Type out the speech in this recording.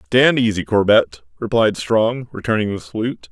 "Stand easy, Corbett," replied Strong, returning the salute.